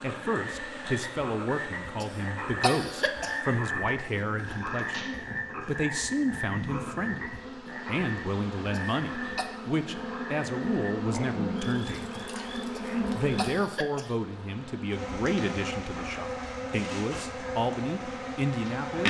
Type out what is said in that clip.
At first, his fellow workmen called him the Ghost, from his white hair and complexion, but they soon found him friendly and willing to lend money, which, as a rule, was never returned to him. They therefore voted him to be a great addition to the shop. St. Louis, Albany, Indianapolis,